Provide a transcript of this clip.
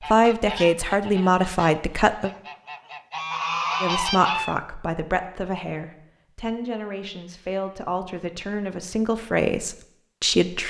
5 decades hardly modified the cut of a smock frock by the breadth of a hair. 10 generations failed to alter the turn of a single phrase. She had